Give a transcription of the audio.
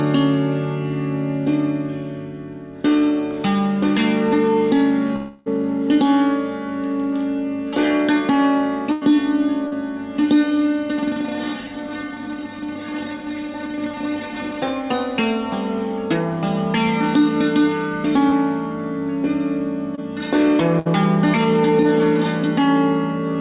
(no speech)